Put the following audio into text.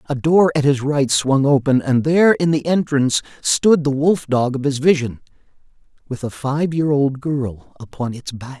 A door at his right swung open, and there in the entrance stood the wolf dog of his vision, with a 5-year-old girl upon its back.